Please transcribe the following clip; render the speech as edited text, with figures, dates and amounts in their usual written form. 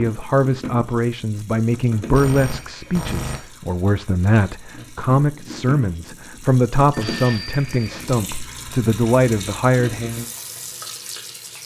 of harvest operations by making burlesque speeches, or worse than that, comic sermons, from the top of some tempting stump, to the delight of the hired hand.